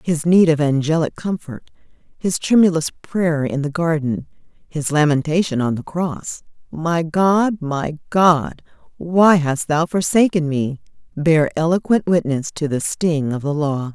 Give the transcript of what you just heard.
his need of angelic comfort, his tremulous prayer in the garden, his lamentation on the cross. My God, why hast thou forsaken me?" bear eloquent witness to the sting of the law.